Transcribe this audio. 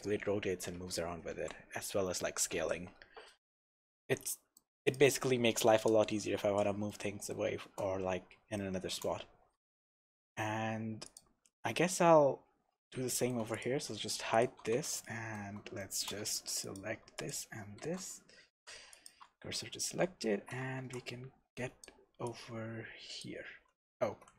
it rotates and moves around with it, as well as like scaling. It basically makes life a lot easier if I want to move things away or like in another spot. And I guess I'll do the same over here. So just hide this, and let's just select this and this. Cursor to selected, and we can get over here. Oh,